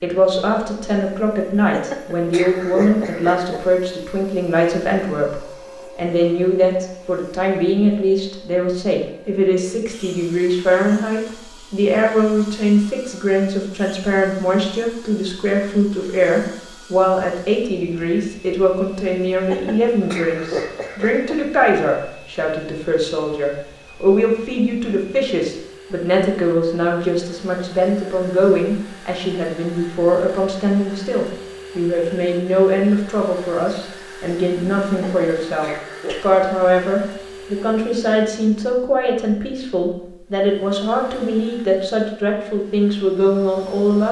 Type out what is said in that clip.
It was after 10 o'clock at night when the old woman at last approached the twinkling lights of Antwerp, and they knew that, for the time being at least, they were safe. If it is 60 degrees Fahrenheit, the air will retain 6 grams of transparent moisture to the square foot of air, while at 80 degrees it will contain nearly 11 grams. "Bring to the Kaiser," shouted the first soldier, "or we'll feed you to the fishes." But Netteke was now just as much bent upon going as she had been before upon standing still. "You have made no end of trouble for us, and gained nothing for yourself." Part, however, the countryside seemed so quiet and peaceful that it was hard to believe that such dreadful things were going on all about.